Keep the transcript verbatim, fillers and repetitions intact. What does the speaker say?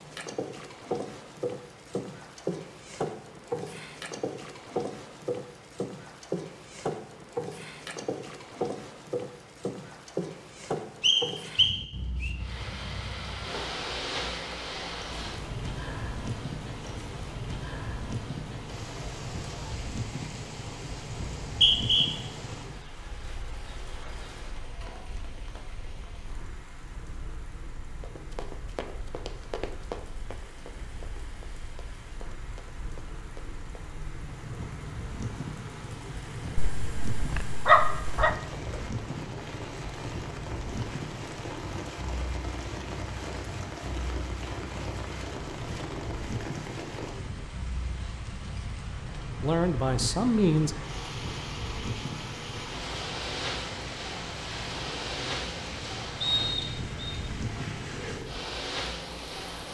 Learned by some means.